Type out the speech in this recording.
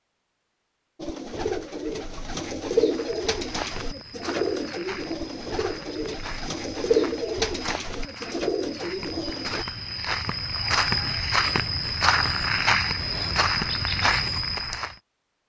(no speech)